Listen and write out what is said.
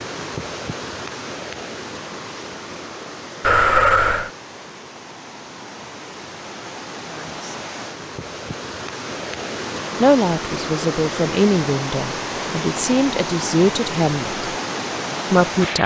No light was visible from any window, and it seemed a deserted hamlet. Maputo.